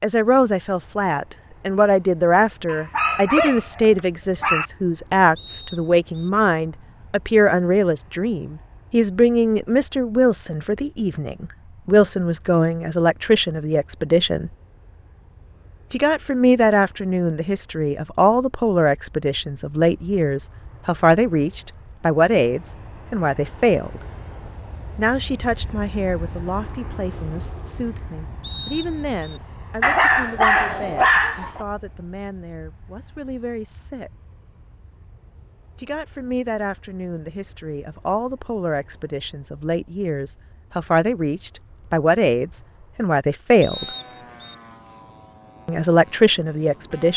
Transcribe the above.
As I rose, I fell flat, and what I did thereafter, I did in a state of existence whose acts, to the waking mind, appear unreal dream. He is bringing Mr. Wilson for the evening. Wilson was going as electrician of the expedition. He got from me that afternoon the history of all the polar expeditions of late years, how far they reached, by what aids, and why they failed. Now she touched my hair with a lofty playfulness that soothed me, but even then I looked upon the rumpled bed and saw that the man there was really very sick. She got from me that afternoon the history of all the polar expeditions of late years, how far they reached, by what aids, and why they failed. As electrician of the expedition.